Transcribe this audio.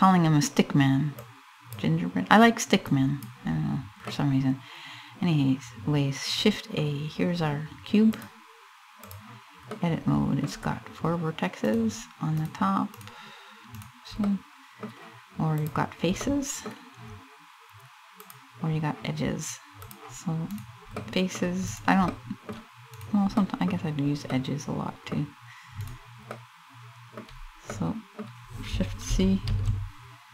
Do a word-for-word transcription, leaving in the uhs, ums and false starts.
calling him a stick man. Gingerbread. I like stick man. I don't know, for some reason. Anyways, Shift A. Here's our cube. Edit mode. It's got four vertexes on the top. See? Or you've got faces. Or you got edges. So faces, I don't, well, sometimes I guess I do use edges a lot too. So Shift C.